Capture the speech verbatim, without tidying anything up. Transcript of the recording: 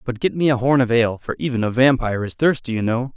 But get me a horn of ale, for even a vampire is thirsty, you know.